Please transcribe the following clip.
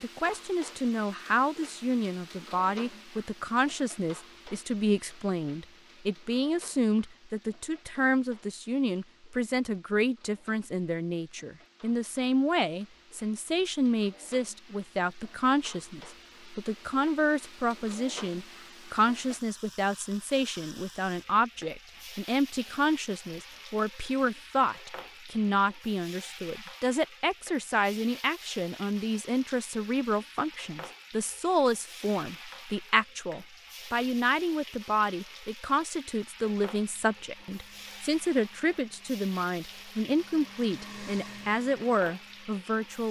The question is to know how this union of the body with the consciousness is to be explained, it being assumed that the two terms of this union present a great difference in their nature. In the same way, sensation may exist without the consciousness, but the converse proposition, consciousness without sensation, without an object, an empty consciousness, or a pure thought, cannot be understood. Does it exercise any action on these intracerebral functions? The soul is form, the actual. By uniting with the body, it constitutes the living subject. Since it attributes to the mind an incomplete and, as it were, a virtual